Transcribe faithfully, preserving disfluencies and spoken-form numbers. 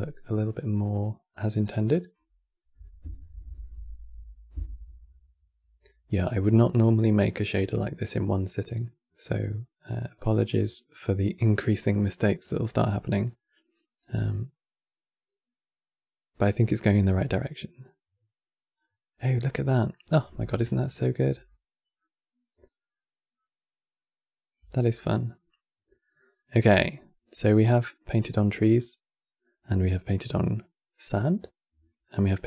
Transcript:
look a little bit more as intended. Yeah, I would not normally make a shader like this in one sitting, so uh, apologies for the increasing mistakes that will start happening. Um, but I think it's going in the right direction. Oh, look at that. Oh my god, isn't that so good? That is fun. Okay, so we have painted on trees, and we have painted on sand, and we have